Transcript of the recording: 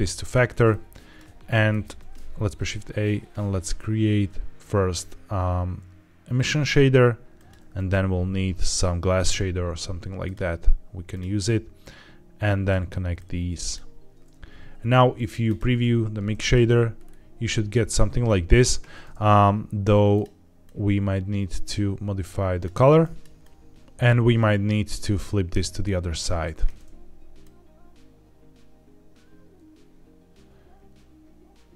this to factor, and let's press Shift A and let's create first emission shader, and then we'll need some glass shader or something like that. We can use it and then connect these. Now if you preview the mix shader, you should get something like this, though we might need to modify the color and we might need to flip this to the other side.